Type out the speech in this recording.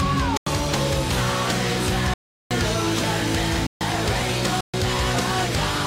(no speech)